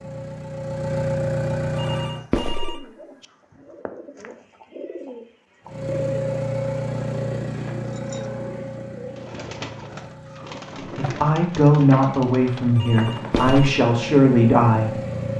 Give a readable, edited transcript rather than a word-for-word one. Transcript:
I go not away from here, I shall surely die.